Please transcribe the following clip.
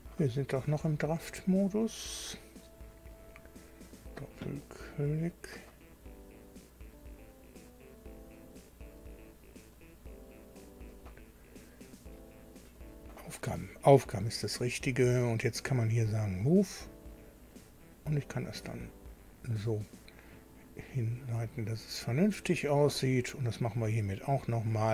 Wir sind auch noch im Draft-Modus. Doppelklick. Aufgaben ist das Richtige. Und jetzt kann man hier sagen Move. Und ich kann das dann so hinleiten, dass es vernünftig aussieht. Und das machen wir hiermit auch nochmal.